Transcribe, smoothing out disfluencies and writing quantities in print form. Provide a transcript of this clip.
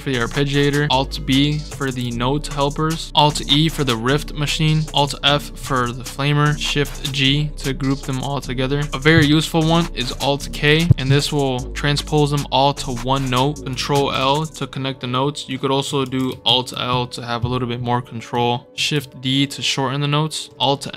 for the arpeggiator, Alt-B for the note helpers, Alt-E for the rift machine, Alt-F for the flamer, Shift-G to group them all together. A very useful one is Alt-K, and this will transpose them all to one note. Control-L to connect the notes. You could also do Alt-L to have a little bit more control. Shift-D to shorten the notes. Alt-M